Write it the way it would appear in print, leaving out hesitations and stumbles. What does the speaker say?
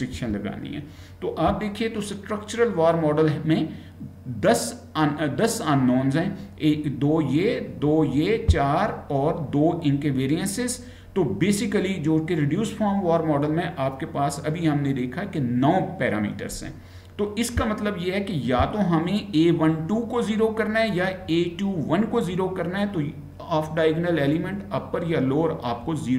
Restriction लगानी है। तो आप देखिए तो स्ट्रक्चरल वार मॉडल में 10 अननोन्स हैं, 2 ये 4 और 2 इनके वेरिएंसेस। तो बेसिकली जो कि रिड्यूस फॉर्म वार मॉडल में आपके पास अभी हमने देखा कि 9 पैरामीटर्स हैं। तो इसका मतलब यह है कि या तो हमें A12 को 0 करना है या A21 को 0 करना है। तो ऑफ डायगोनल एलिमेंट अपर या लोअर आपको 0